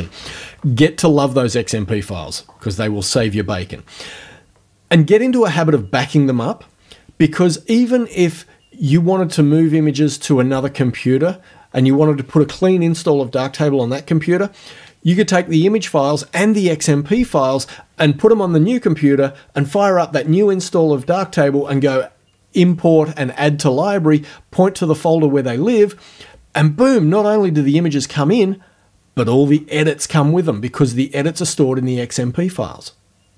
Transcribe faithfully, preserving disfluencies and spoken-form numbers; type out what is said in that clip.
Get to love those X M P files because they will save your bacon. And get into a habit of backing them up, because even if you wanted to move images to another computer and you wanted to put a clean install of Darktable on that computer, you could take the image files and the X M P files and put them on the new computer and fire up that new install of Darktable and go import and add to library, point to the folder where they live, and boom, not only do the images come in, but all the edits come with them because the edits are stored in the X M P files.